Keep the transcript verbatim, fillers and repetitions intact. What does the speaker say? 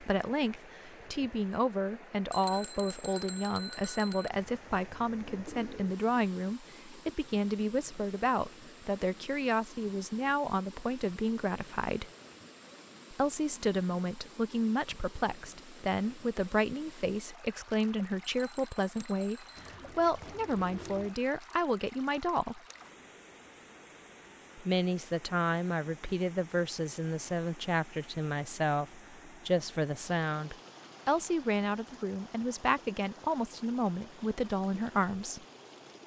but at length, tea being over, and all, both old and young, assembled as if by common consent in the drawing room, it began to be whispered about that their curiosity was now on the point of being gratified. Elsie stood a moment looking much perplexed, then, with a brightening face, exclaimed in her cheerful, pleasant way, "Well, never mind, Flora dear, I will get you my doll." Many's the time I repeated the verses in the seventh chapter to myself, just for the sound. Elsie ran out of the room and was back again almost in a moment with the doll in her arms.